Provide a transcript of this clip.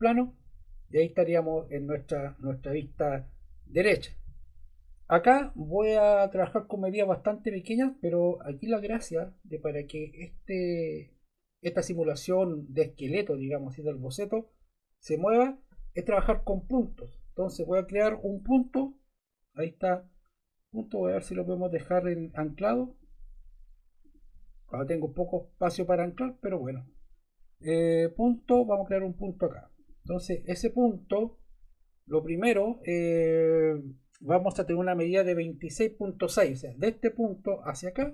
plano, y ahí estaríamos en nuestra vista derecha. Acá voy a trabajar con medidas bastante pequeñas, pero aquí la gracia de para que esta simulación de esqueleto, digamos, y del boceto se mueva, es trabajar con puntos. Entonces voy a crear un punto, ahí está, punto, voy a ver si lo podemos dejar anclado. Ahora tengo poco espacio para anclar, pero bueno. Punto, vamos a crear un punto acá. Entonces ese punto, lo primero, vamos a tener una medida de 26.6, o sea, de este punto hacia acá